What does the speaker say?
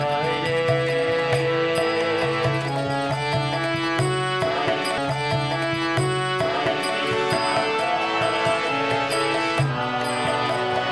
(no speech)